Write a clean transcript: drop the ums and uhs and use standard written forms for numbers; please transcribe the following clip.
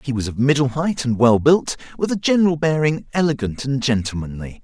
He was of middle height and well built, with a general bearing elegant and gentlemanly.